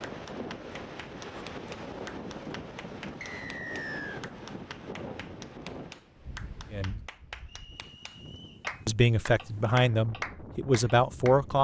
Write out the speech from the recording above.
Being affected behind them. It was about 4 o'clock.